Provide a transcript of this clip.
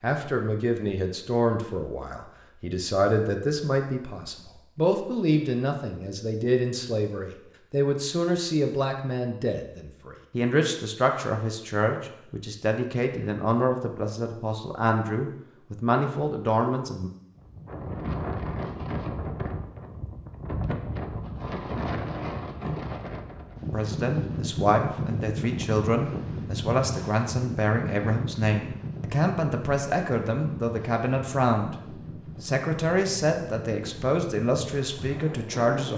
After McGivney had stormed for a while, he decided that this might be possible. Both believed in nothing as they did in slavery. They would sooner see a black man dead than free. He enriched the structure of his church, which is dedicated in honor of the Blessed Apostle Andrew, with manifold adornments and President, his wife, and their 3 children, as well as the grandson bearing Abraham's name. The camp and the press echoed them, though the cabinet frowned. Secretaries said that they exposed the illustrious speaker to charges of